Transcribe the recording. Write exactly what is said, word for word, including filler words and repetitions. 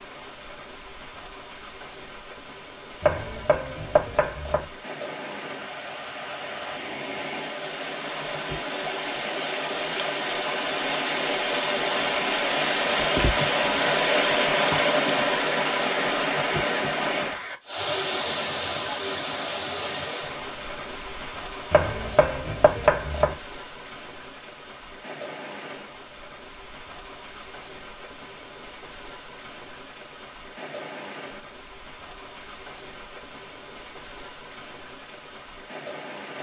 (no speech)